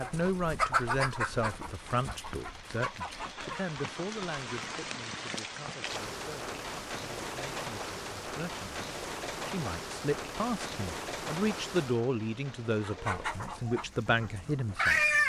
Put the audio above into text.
had no right to present herself at the front door, certainly. But then, before the languid footman could recover from the she might slip past him and reach the door leading to those apartments in which the banker hid himself.